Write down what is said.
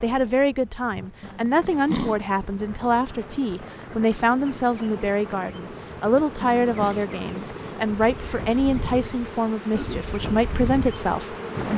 They had a very good time, and nothing untoward happened until after tea, when they found themselves in the berry garden, a little tired of all their games, and ripe for any enticing form of mischief which might present itself.